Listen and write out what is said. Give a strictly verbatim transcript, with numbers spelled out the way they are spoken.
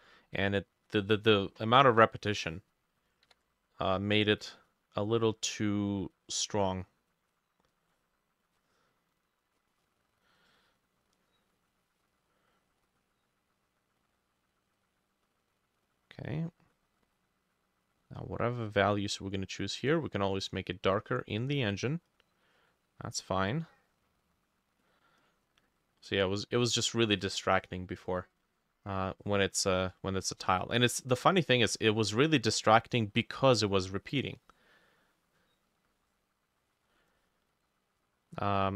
and it the the, the amount of repetition uh, made it a little too strong. Okay. Now, whatever values we're going to choose here, we can always make it darker in the engine. That's fine. So yeah, it was it was just really distracting before uh, when it's uh, when it's a tile. And it's the funny thing is, it was really distracting because it was repeating. Um,